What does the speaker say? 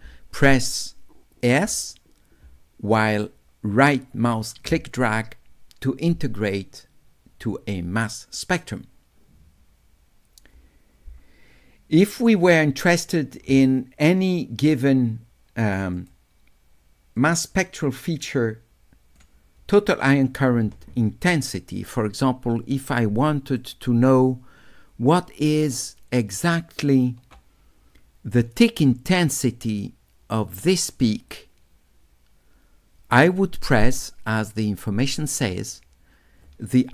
Press S while right mouse click drag to integrate to a mass spectrum. If we were interested in any given mass spectral feature total ion current intensity, for example, if I wanted to know what is exactly the tick intensity of this peak, I would press, as the information says, the